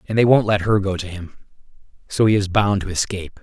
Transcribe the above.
and they won't let her go to him. So he is bound to escape.